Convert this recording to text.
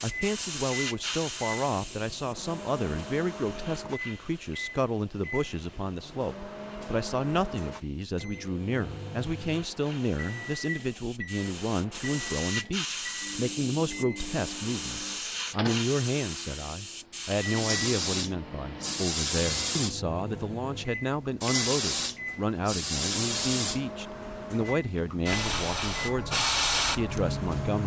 I fancied while we were still far off that I saw some other and very grotesque-looking creatures scuttle into the bushes upon the slope, but I saw nothing of these as we drew nearer. As we came still nearer, this individual began to run to and fro on the beach, making the most grotesque movements. "I'm in your hands," said I. I had no idea of what he meant by "over there." We saw that the launch had now been unloaded, run out again, and was being beached, and the white-haired man was walking towards us. He addressed Montgomery.